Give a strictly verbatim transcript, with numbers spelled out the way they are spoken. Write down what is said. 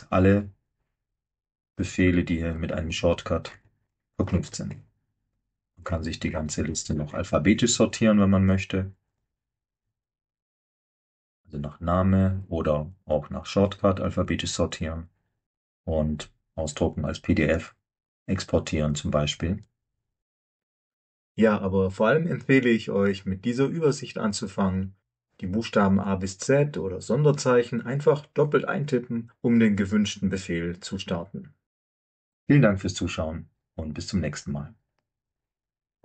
alle Befehle, die hier mit einem Shortcut verknüpft sind. Man kann sich die ganze Liste noch alphabetisch sortieren, wenn man möchte. Also nach Name oder auch nach Shortcut alphabetisch sortieren und ausdrucken als P D F, exportieren zum Beispiel. Ja, aber vor allem empfehle ich euch, mit dieser Übersicht anzufangen. Die Buchstaben A bis Z oder Sonderzeichen einfach doppelt eintippen, um den gewünschten Befehl zu starten. Vielen Dank fürs Zuschauen und bis zum nächsten Mal.